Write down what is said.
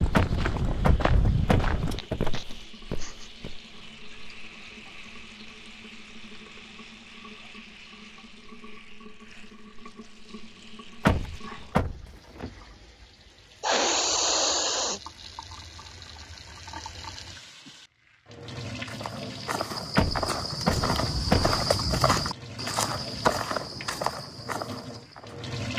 (no speech)